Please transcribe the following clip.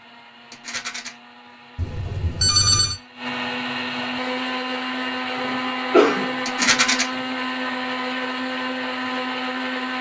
(no speech)